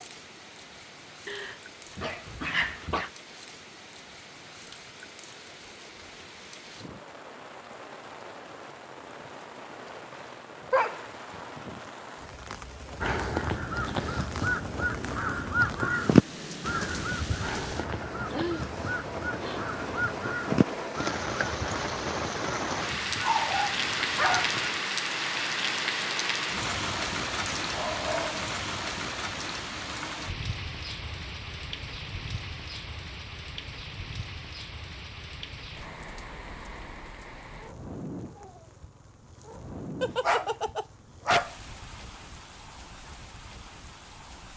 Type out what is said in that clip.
(no speech)